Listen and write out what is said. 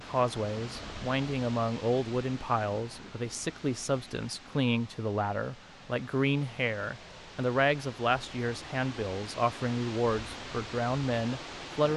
causeways, winding among old wooden piles with a sickly substance clinging to the latter, like green hair, and the rags of last year's handbills offering rewards for drowned men